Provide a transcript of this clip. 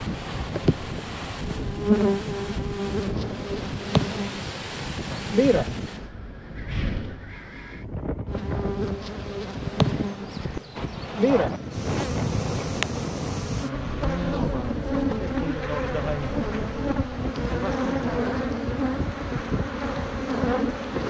Mira, mira. No, mano. Aqui no Vale da Rainha.